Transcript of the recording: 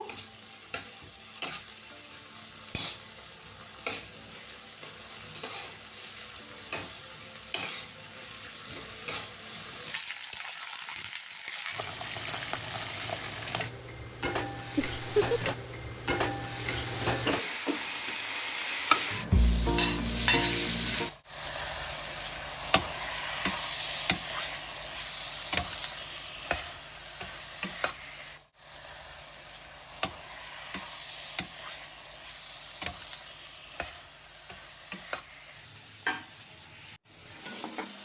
(no speech)